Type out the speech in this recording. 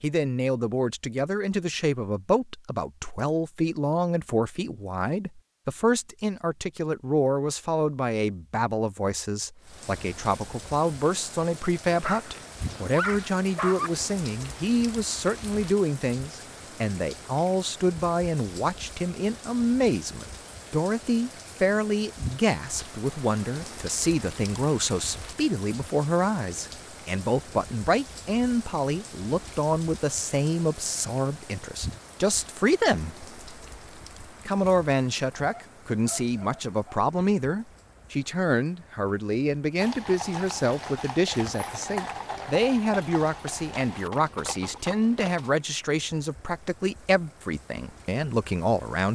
He then nailed the boards together into the shape of a boat about 12 feet long and 4 feet wide. The first inarticulate roar was followed by a babble of voices, like a tropical cloud bursts on a prefab hut. Whatever Johnny Dewitt was singing, he was certainly doing things, and they all stood by and watched him in amazement. Dorothy fairly gasped with wonder to see the thing grow so speedily before her eyes, and both Button-Bright and Polly looked on with the same absorbed interest. Just free them! Commodore Van Schatrack couldn't see much of a problem either. She turned hurriedly and began to busy herself with the dishes at the sink. They had a bureaucracy, and bureaucracies tend to have registrations of practically everything. And looking all around